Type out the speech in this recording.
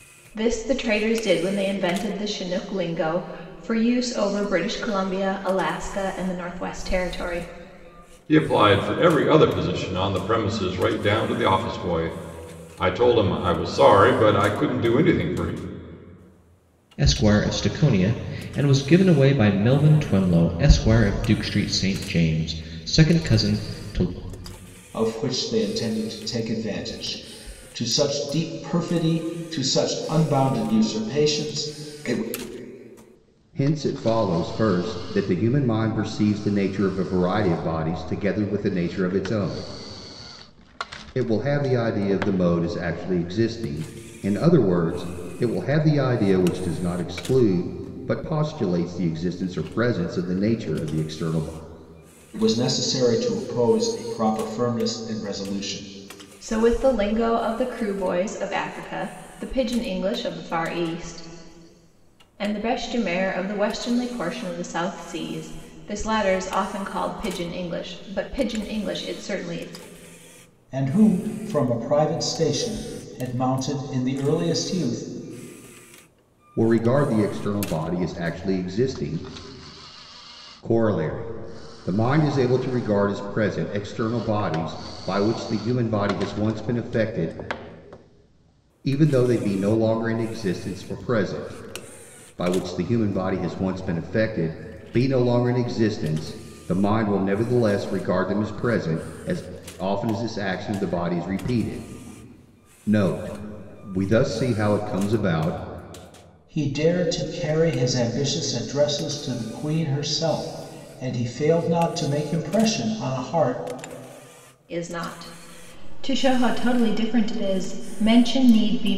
This the traders did when they invented the Chinook lingo for use over British Columbia, Alaska, and the Northwest Territory. He applied for every other position on the premises right down to the office boy. I told him I was sorry, but I couldn't do anything for him. Esquire of Staconia, and was given away by Melvin Twemlow, Esquire of Duke Street, St. James, second cousin to of which they intended to take advantage. To such deep perfidy, to such unbounded usurpations, Hence it follows, first, that the human mind perceives the nature of a variety of bodies together with the nature of its own. It will have the idea of the mode as actually existing. In other words, it will have the idea which does not exclude, but postulates the existence or presence of the nature of the external body. It was necessary to oppose a proper firmness and resolution. So with the lingo of the Kroo boys of Africa, the Pidgin English of the Far East, and the Bêche de Mer of the westernly portion of the South Seas, this latter is often called Pidgin English, but Pidgin English it certainly is. And who, from a private station, had mounted in the earliest youth, will regard the external body as actually existing. Corollary. The mind is able to regard as present external bodies by which the human body has once been affected, even though they be no longer in existence or present. By which the human body has once been affected, be no longer in existence, the mind will nevertheless regard them as present as often as this action of the body is repeated. Note, we thus see how it comes about. He dared to carry his ambitious addresses to the Queen herself, and he failed not to make impression on a heart is not. To show how totally different it is, mention need be